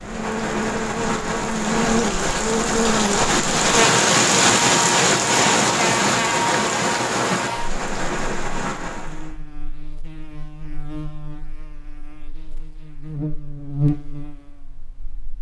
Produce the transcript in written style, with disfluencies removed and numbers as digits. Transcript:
(no speech)